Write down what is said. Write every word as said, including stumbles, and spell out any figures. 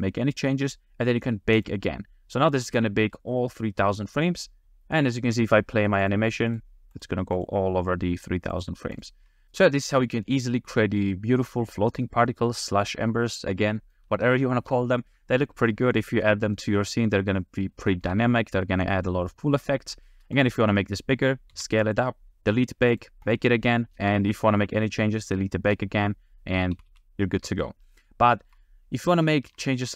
make any changes, and then you can bake again. So now this is going to bake all three thousand frames. And as you can see, if I play my animation, it's going to go all over the three thousand frames. So this is how you can easily create the beautiful floating particles slash embers. Again, whatever you want to call them, they look pretty good. If you add them to your scene, they're going to be pretty dynamic. They're going to add a lot of cool effects. Again, if you want to make this bigger, scale it up, delete bake, bake it again. And if you want to make any changes, delete the bake again, and you're good to go. But if you want to make changes